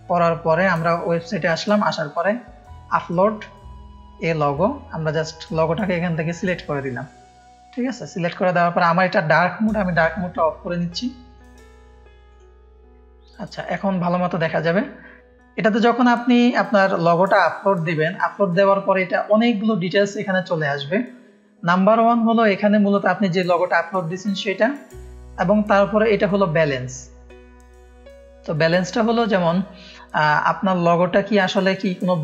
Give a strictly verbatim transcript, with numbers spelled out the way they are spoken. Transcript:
করার পরে আমরা ওয়েবসাইটে আসলাম, আসার পরে আপলোড এ লগো, আমরা জাস্ট লগোটাকে এখান থেকে সিলেক্ট করে দিলাম। ঠিক আছে, সিলেক্ট করে দেওয়ার পরে আমার এটা ডার্ক মোড, আমি ডার্ক মোডটা অফ করে নিচ্ছি। আচ্ছা, এখন ভালো মতো দেখা যাবে। এটাতে যখন আপনি আপনার লগোটা আপলোড দিবেন, আপলোড দেওয়ার পরে এটা অনেকগুলো ডিটেলস এখানে চলে আসবে। নাম্বার ওয়ান হলো এখানে মূলত আপনি যে লগোটা আপলোড দিয়েছেন সেটা, এবং তারপরে এটা হলো ব্যালেন্স। তো ব্যালেন্সটা হলো যেমন আপনার লগোটা কি আসলে কি কোনো